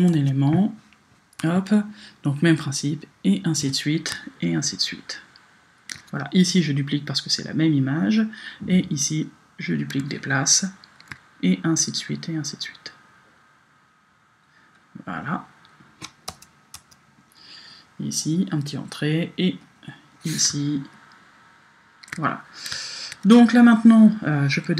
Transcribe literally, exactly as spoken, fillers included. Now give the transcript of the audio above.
mon élément, hop, donc même principe, et ainsi de suite, et ainsi de suite. Voilà, ici je duplique parce que c'est la même image, et ici je duplique des places, et ainsi de suite, et ainsi de suite. Voilà. Ici, un petit entrée, et ici, voilà. Donc là maintenant, euh, je peux